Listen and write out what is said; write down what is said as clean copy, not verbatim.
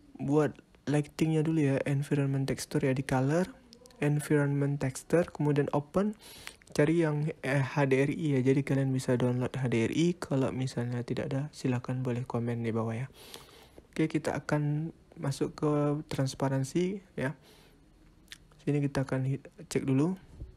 buat lightingnya dulu ya, environment texture ya, di color, environment texture, kemudian open, cari yang HDRI ya. Jadi kalian bisa download HDRI. Kalau misalnya tidak ada, silahkan boleh komen di bawah ya. Oke, kita akan masuk ke transparansi ya. Sini kita akan cek dulu.